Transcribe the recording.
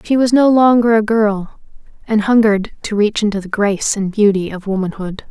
She was no longer a girl, and hungered to reach into the grace and beauty of womanhood.